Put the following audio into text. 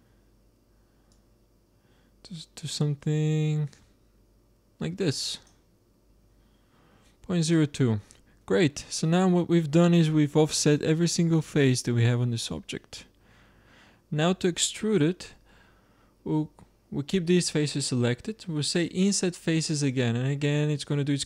Just do something like this. 0.02. Great. So now what we've done is we've offset every single face that we have on this object. Now to extrude it, we'll keep these faces selected. We'll say inset faces again, and again it's going to do its